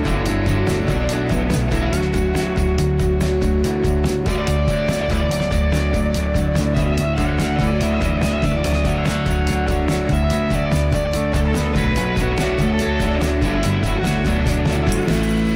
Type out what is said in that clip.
(no speech)